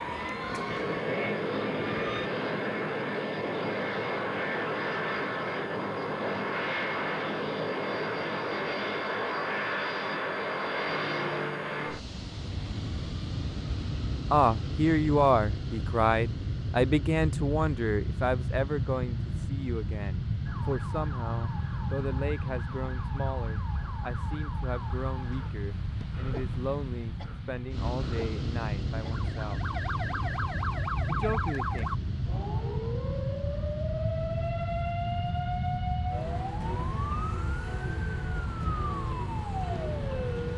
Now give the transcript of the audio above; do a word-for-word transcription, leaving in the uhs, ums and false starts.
"Ah, here you are," he cried. I began to wonder if I was ever going to see you again, for somehow, though the lake has grown smaller, I seem to have grown weaker, and it is lonely spending all day and night by oneself. Joking.